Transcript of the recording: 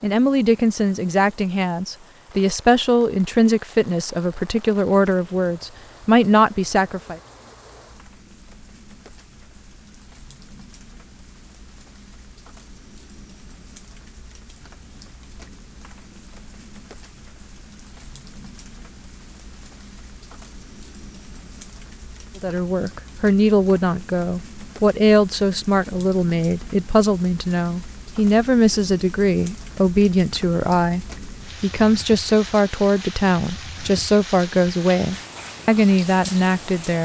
In Emily Dickinson's Exacting Hands, the especial intrinsic fitness of a particular order of words might not be sacrificed. At her work, her needle would not go. What ailed so smart a little maid, it puzzled me to know. He never misses a degree, obedient to her eye. He comes just so far toward the town, just so far goes away. Agony that enacted there